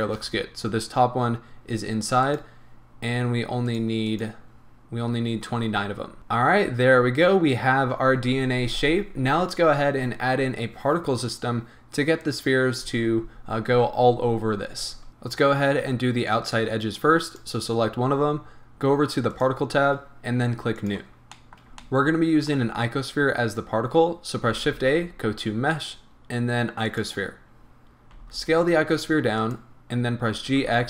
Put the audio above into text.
It looks good. So this top one is inside, and we only need 29 of them. All right, there we go. We have our DNA shape. Now let's go ahead and add in a particle system to get the spheres to go all over this. Let's go ahead and do the outside edges first. So select one of them, go over to the particle tab, and then click new. We're going to be using an icosphere as the particle, so press Shift A, go to Mesh, and then Icosphere. Scale the icosphere down, and then press GX